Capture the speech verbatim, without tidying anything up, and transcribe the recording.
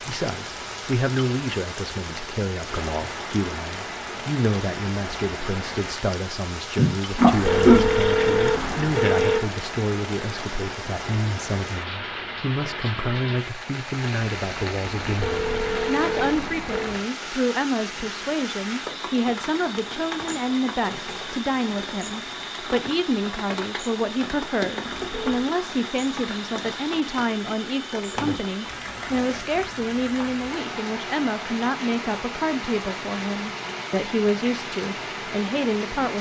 Besides, we have no leisure at this moment to carry out the law, you and I. You know that your master the prince did start us on this journey with two arrows upon his shoulder. You know that I have heard the story of your escapade with that mean son of mine. He must come prowling like a thief in the night about the walls of Gamewell. Not unfrequently, through Emma's persuasion, he had some of the chosen and the best to dine with him, but evening parties were what he preferred, and unless he fancied himself at any time unequally company, there was scarcely an evening in the week in which Emma could not make up a card table for him that he was used to, and hating to part with.